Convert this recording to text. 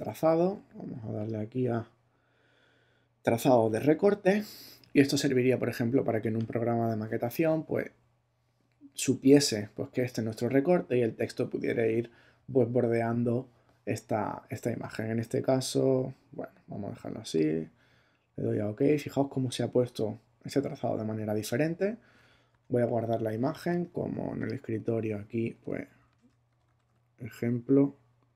trazado. Vamos a darle aquí a trazado de recorte. Y esto serviría, por ejemplo, para que en un programa de maquetación pues supiese pues, que este es nuestro recorte y el texto pudiera ir pues, bordeando esta imagen. En este caso, bueno, vamos a dejarlo así. Le doy a OK. Fijaos cómo se ha puesto ese trazado de manera diferente. Voy a guardar la imagen como en el escritorio aquí, pues, ejemplo.